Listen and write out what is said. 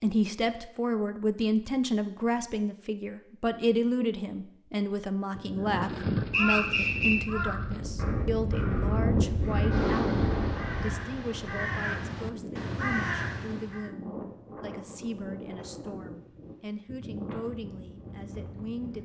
and he stepped forward with the intention of grasping the figure, but it eluded him, and with a mocking laugh, melted into the darkness. Revealed a large white owl, distinguishable by its ghostly plumage through the gloom, like a seabird in a storm, and hooting bodingly as it winged its